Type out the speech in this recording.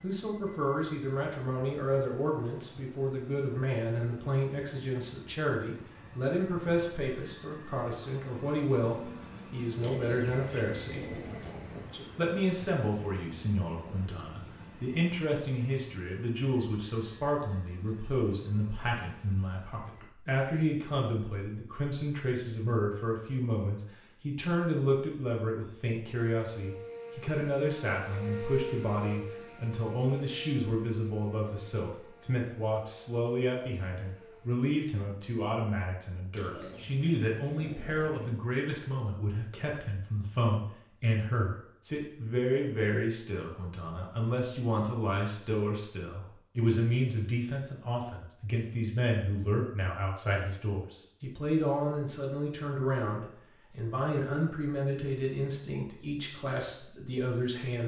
Whoso prefers either matrimony or other ordinance before the good of man and the plain exigence of charity, let him profess Papist or Protestant or what he will, he is no better than a Pharisee. Let me assemble for you, Signora Quintana, the interesting history of the jewels which so sparklingly repose in the packet in my pocket. After he had contemplated the crimson traces of murder for a few moments, he turned and looked at Leverett with faint curiosity. He cut another sapling and pushed the body until only the shoes were visible above the silk. Smith walked slowly up behind him, relieved him of 2 automatics and a dirk. She knew that only peril of the gravest moment would have kept him from the phone and her. Sit very, very still, Quintana, unless you want to lie stiller still. It was a means of defense and offense against these men who lurked now outside his doors. He played on and suddenly turned around, and by an unpremeditated instinct each clasped the other's hand